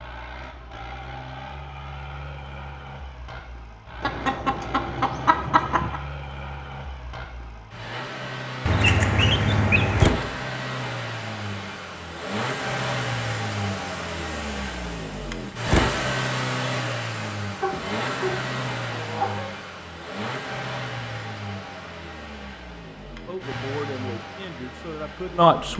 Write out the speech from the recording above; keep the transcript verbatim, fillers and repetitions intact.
Overboard and was injured so that I could not swim.